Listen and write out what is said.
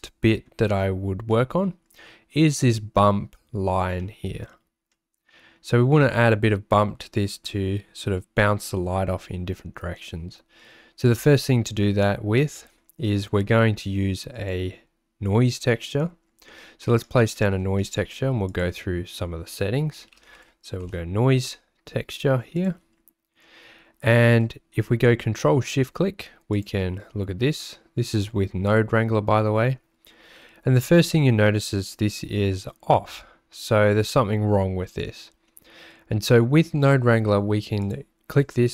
bit that I would work on is this bump line here. So we want to add a bit of bump to this to sort of bounce the light off in different directions. So the first thing to do that with is we're going to use a noise texture. So let's place down a noise texture and we'll go through some of the settings. So we'll go noise texture here. And if we go Control Shift click, we can look at this. This is with Node Wrangler, by the way. And the first thing you notice is this is off. So there's something wrong with this. And so with Node Wrangler, we can click this